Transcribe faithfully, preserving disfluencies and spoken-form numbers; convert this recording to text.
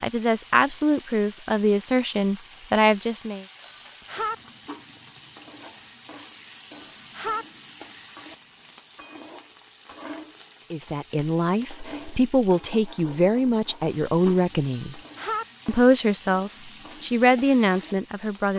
I possess absolute proof of the assertion that I have just made. Ha! Ha! Is that in life, people will take you very much at your own reckoning. Ha! Compose herself, she read the announcement of her brother.